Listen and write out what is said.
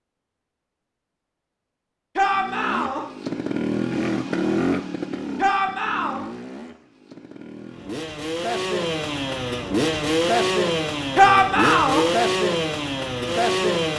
Come on! Come on! Testing. Testing. Come on! Testing. Testing.